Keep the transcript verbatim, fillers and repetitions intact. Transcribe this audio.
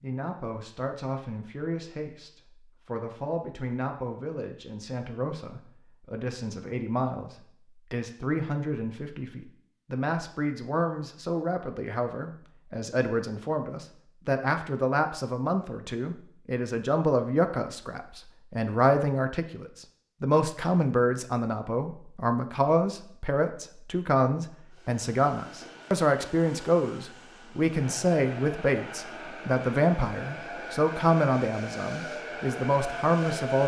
The Napo starts off in furious haste, for the fall between Napo village and Santa Rosa, a distance of eighty miles, is three hundred fifty feet. The mass breeds worms so rapidly, however, as Edwards informed us, that after the lapse of a month or two, it is a jumble of yucca scraps and writhing articulates. The most common birds on the Napo are macaws, parrots, toucans, and ciganas. As our experience goes, we can say with Bates that the vampire, so common on the Amazon, is the most harmless of all